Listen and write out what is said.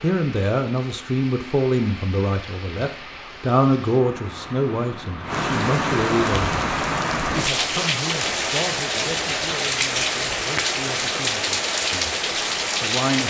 Here and there another stream would fall in from the right or the left, down a gorge of snow white, and she went away then. She had come here, God had let me hear the opportunity. The wine